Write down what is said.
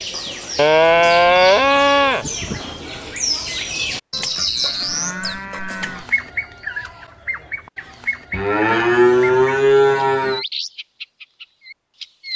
(no speech)